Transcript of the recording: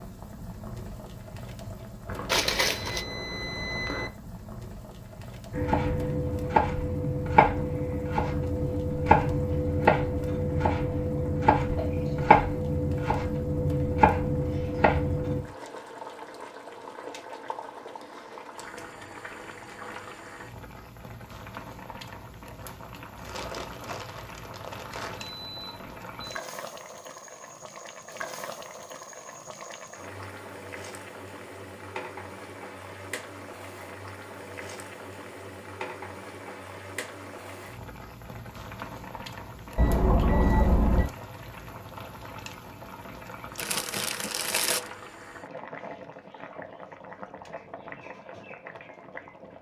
(no speech)